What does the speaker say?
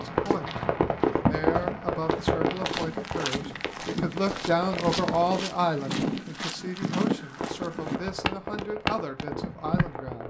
point, there above the circle of point occurs, you could look down over all the island and could see the ocean encircle this and 100 other bits of island ground.